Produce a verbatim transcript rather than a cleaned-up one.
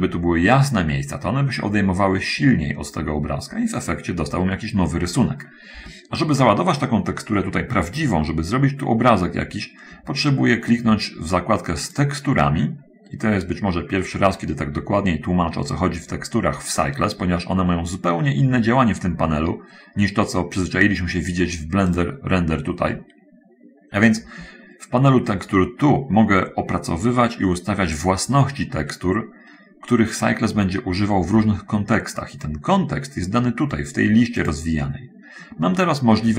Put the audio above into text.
by tu były jasne miejsca, to one by się odejmowały silniej od tego obrazka i w efekcie dostałbym jakiś nowy rysunek. A żeby załadować taką teksturę tutaj prawdziwą, żeby zrobić tu obrazek jakiś, potrzebuję kliknąć w zakładkę z teksturami. I to jest być może pierwszy raz, kiedy tak dokładniej tłumaczę, o co chodzi w teksturach w Cycles, ponieważ one mają zupełnie inne działanie w tym panelu, niż to, co przyzwyczailiśmy się widzieć w Blender Render tutaj. A więc w panelu tekstur tu mogę opracowywać i ustawiać własności tekstur, których Cycles będzie używał w różnych kontekstach. I ten kontekst jest dany tutaj, w tej liście rozwijanej. Mam teraz możliwość